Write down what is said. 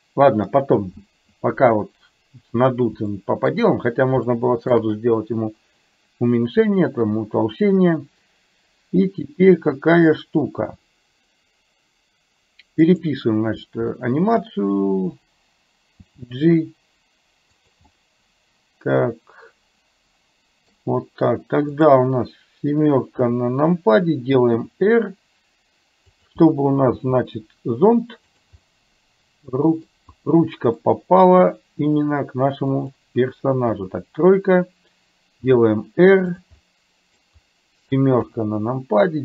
Ладно, потом, пока вот с надутым поподелом, хотя можно было сразу сделать ему уменьшение, там утолщение. И теперь какая штука. Переписываем, значит, анимацию G. Так. Вот так. Тогда у нас семерка на нампаде. Делаем R. Чтобы у нас, значит, зонт. Ручка попала именно к нашему персонажу. Так, тройка. Делаем R. Семерка на нампаде.